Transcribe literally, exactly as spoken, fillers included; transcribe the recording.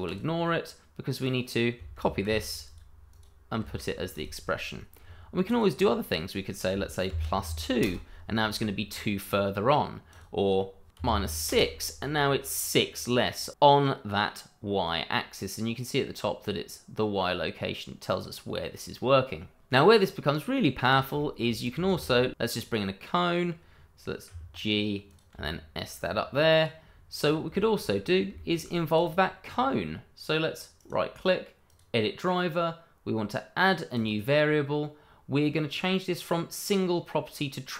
We'll ignore it because we need to copy this and put it as the expression. And we can always do other things. We could say, let's say plus two, and now it's going to be two further on, or minus six, and now it's six less on that y-axis. And you can see at the top that it's the y location. It tells us where this is working. Now where this becomes really powerful is you can also, let's just bring in a cone, so let's G and then S that up there. So what we could also do is involve that cone. So let's right click, edit driver, we want to add a new variable. We're going to change this from single property to